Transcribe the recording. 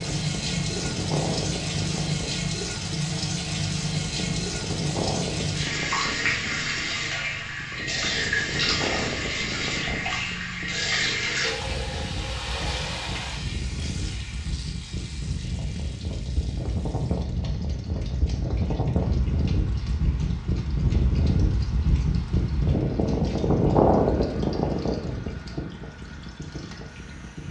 (no speech)